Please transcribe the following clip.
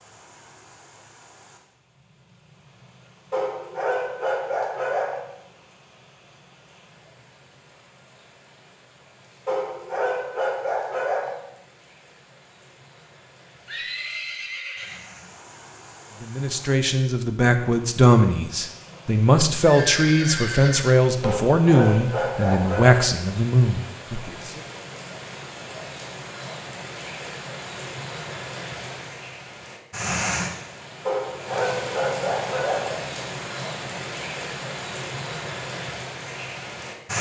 Administrations of the backwoods dominies. They must fell trees for fence rails before noon and in the waxing of the moon.